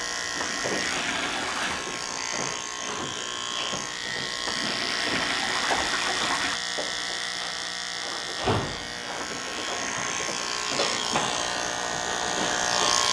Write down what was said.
(no speech)